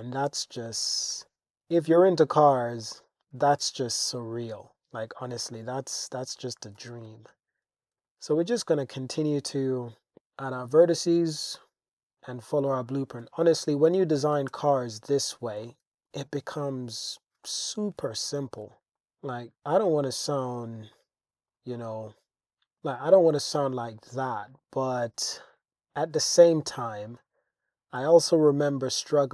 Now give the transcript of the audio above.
And that's just, if you're into cars, that's just surreal. Like, honestly, that's just a dream. So we're just going to continue to add our vertices and follow our blueprint. Honestly, when you design cars this way, it becomes super simple. Like, I don't want to sound, I don't want to sound like that, but at the same time, I also remember struggling